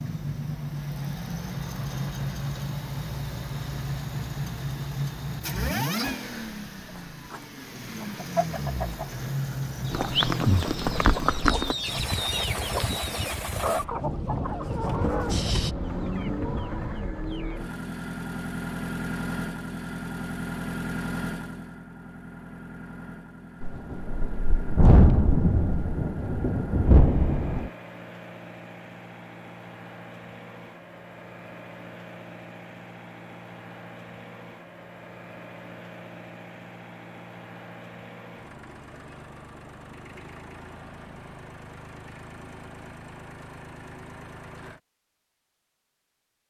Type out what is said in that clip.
(no speech)